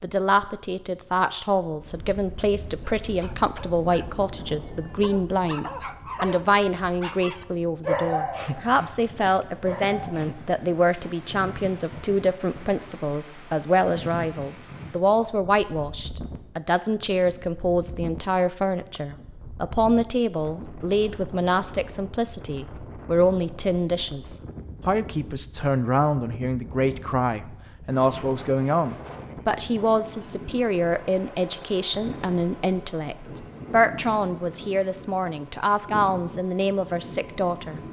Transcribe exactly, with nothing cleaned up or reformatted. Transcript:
The dilapidated thatched hovels had given place to pretty and comfortable white cottages with green blinds and a vine hanging gracefully over the door. Perhaps they felt a presentiment that they were to be champions of two different principles as well as rivals. The walls were whitewashed. A dozen chairs composed the entire furniture. Upon the table, laid with monastic simplicity, were only tin dishes. Firekeepers turned round on hearing the great cry and asked what was going on. But he was his superior in education and in intellect. Bertrande was here this morning to ask alms in the name of her sick daughter.